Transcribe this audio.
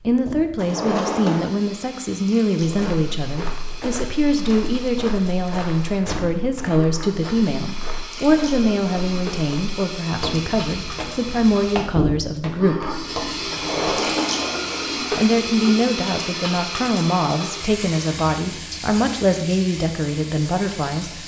In the third place, we have seen that when the sexes nearly resemble each other, this appears due either to the male having transferred his colours to the female, or to the male having retained, or perhaps recovered, the primordial colours of the group. And there can be no doubt that the nocturnal moths, taken as a body, are much less gaily decorated than butterflies,